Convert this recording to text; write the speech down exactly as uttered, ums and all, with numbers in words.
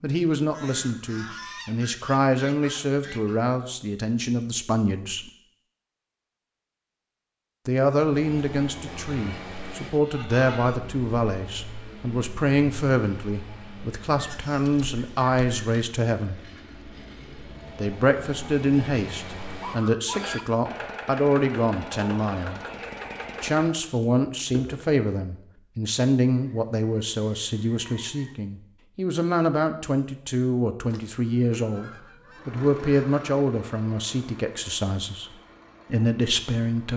But he was not listened to, and his cries only served to arouse the attention of the Spaniards. The other leaned against a tree, supported there by the two valets, and was praying fervently, with clasped hands and eyes raised to heaven. They breakfasted in haste, and at six o'clock had already gone ten miles. Chance for once seemed to favor them in sending what they were so assiduously seeking. He was a man about twenty-two or twenty-three years old, but who appeared much older from ascetic exercises. In a despairing tone